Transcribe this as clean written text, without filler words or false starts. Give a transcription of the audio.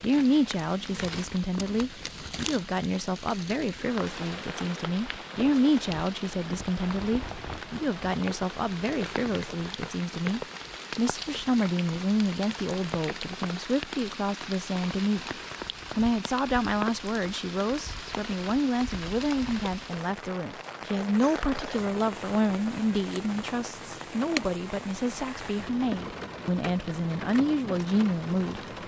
"Dear me, child," she said discontentedly, "you have gotten yourself up very frivolously, it seems to me." "Dear me, child," she said discontentedly, "you have gotten yourself up very frivolously, it seems to me." Mr. Shelmardine was leaning against the old boat, but he came swiftly across the sand to meet me. When I had sobbed out my last words, she rose, swept me one glance of withering contempt, and left the room. "She has no particular love for women, indeed, and trusts nobody but Mrs. Saxby, her maid," when Aunt was in an unusually genial mood.